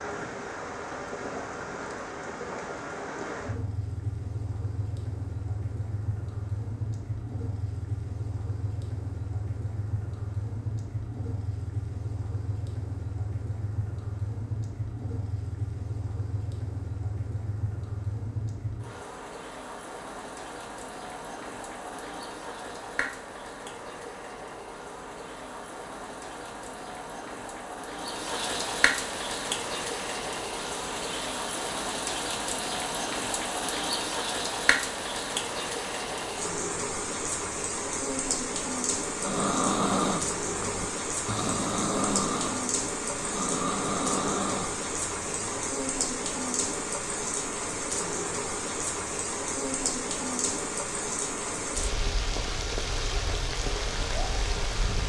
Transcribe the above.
(no speech)